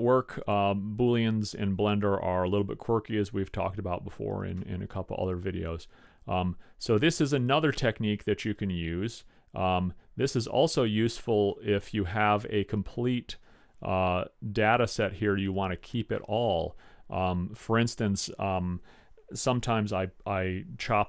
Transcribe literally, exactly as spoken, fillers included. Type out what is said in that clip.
work. Um, Booleans in Blender are a little bit quirky, as we've talked about before in, in a couple other videos. Um, so this is another technique that you can use. Um, this is also useful if you have a complete uh, data set here, you want to keep it all. Um, for instance, um, sometimes I, I chop